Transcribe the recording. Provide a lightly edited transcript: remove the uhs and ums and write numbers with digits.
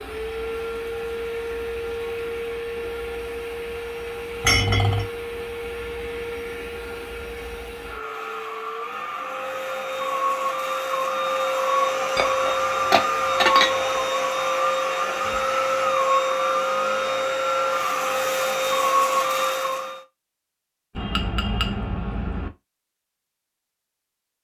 (no speech)